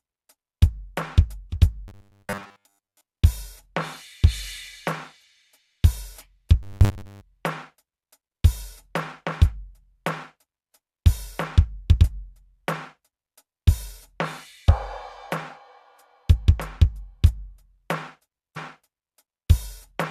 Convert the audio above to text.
(no speech)